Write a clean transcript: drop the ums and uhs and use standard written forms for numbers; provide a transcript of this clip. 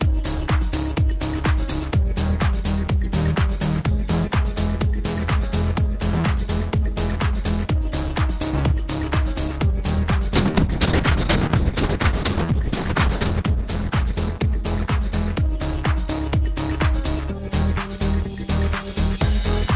(no speech)